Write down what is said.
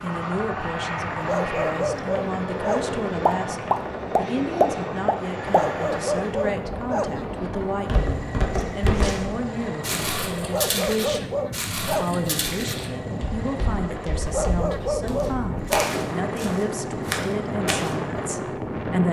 In the newer portions of the Northwest or along the coast toward Alaska, the Indians have not yet come into so direct contact with the white men and remain more nearly in condition. Following recently, you will find that their society so fine, nothing lives towards it in silence, and that